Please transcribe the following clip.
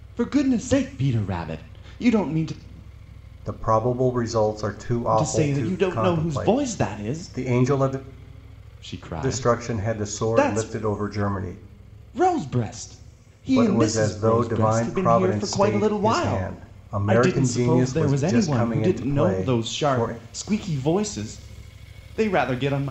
For goodness sake, Peter Rabbit, you don't mean to... The probable results are too awful to say that you don't know whose voice that is. The angel of she cried. Destruction had the sword lifted over Germany. Rosebreast. He and Mrs. as though divine have been here for quite a little while. American I didn't suppose there was anyone who didn't know those sharp, squeaky voices. They rather get on my